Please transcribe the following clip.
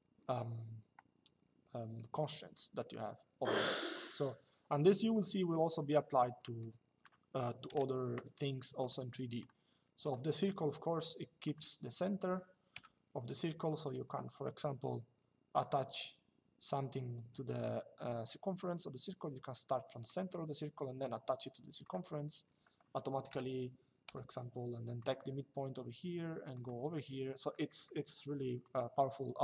constraints that you have over there. So, and this you will see will also be applied to other things also in 3D. So of the circle, of course, it keeps the center of the circle, so you can, for example, attach something to the circumference of the circle. You can start from the center of the circle and then attach it to the circumference automatically, for example, and then take the midpoint over here and go over here. So it's really powerful